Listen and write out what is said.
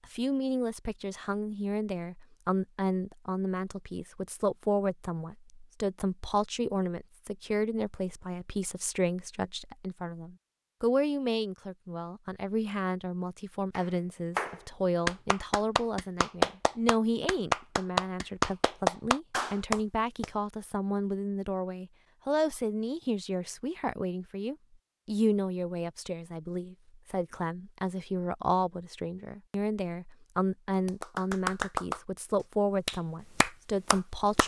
A few meaningless pictures hung here and there on the mantelpiece would slope forward somewhat, stood some paltry ornaments, secured in their place by a piece of string stretched in front of them. Go where you may in Clerkenwell, on every hand are multiform evidences of toil, intolerable as a nightmare. "No, he ain't," the man answered pleasantly, and turning back he called to someone within the doorway. "Hello, Sydney, here's your sweetheart waiting for you." "You know your way upstairs, I believe," said Clem, as if he were all but a stranger. Here and there, on the mantelpiece, would slope forward somewhat, stood some paltry